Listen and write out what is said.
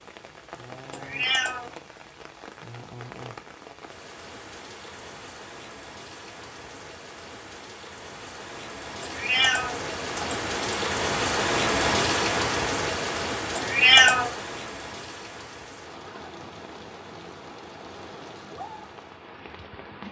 (no speech)